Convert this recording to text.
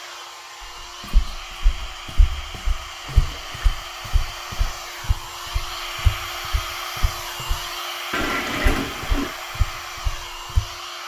(no speech)